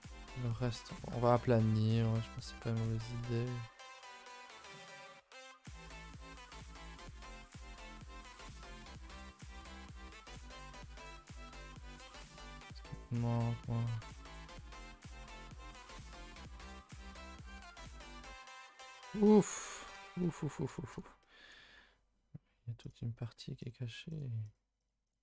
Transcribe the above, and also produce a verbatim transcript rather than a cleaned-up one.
Le reste, on va aplanir. Ouais, je pense que c'est pas une mauvaise idée. Non, quoi. Ouf, ouf, ouf, ouf, ouf, ouf. Il y a toute une partie qui est cachée.